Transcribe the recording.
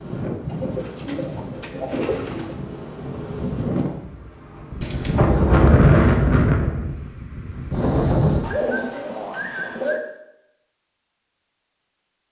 (no speech)